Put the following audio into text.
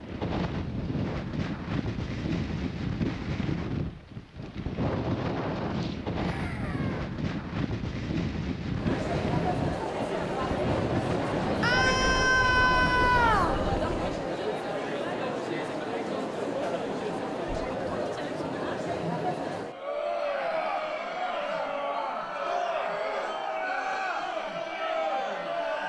(no speech)